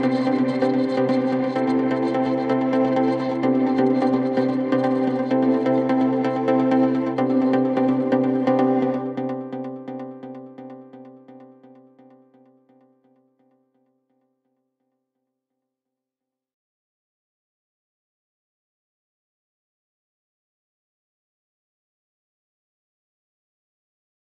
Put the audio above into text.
(no speech)